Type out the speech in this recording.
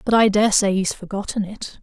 but I dare say he's forgotten it.